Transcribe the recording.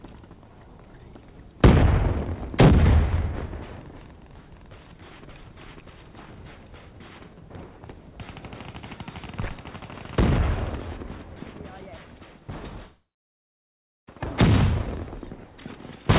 (no speech)